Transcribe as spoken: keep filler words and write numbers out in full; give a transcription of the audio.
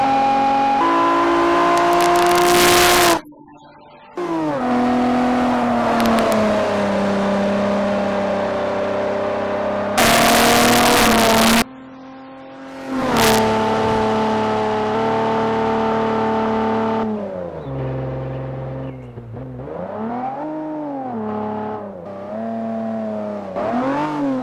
(no speech)